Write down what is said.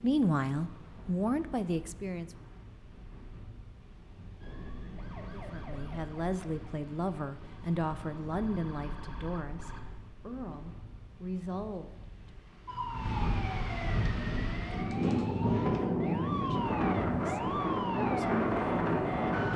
Meanwhile, warned by the experience differently had Leslie played lover and offered London life to Doris, Earl resolved